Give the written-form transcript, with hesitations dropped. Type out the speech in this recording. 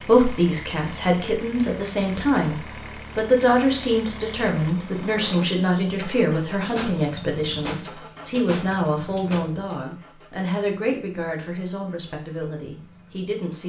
Both these cats had kittens at the same time, but the daughter seemed determined that nursing should not interfere with her hunting expeditions. He was now a full-grown dog, and had a great regard for his own respectability. He didn't see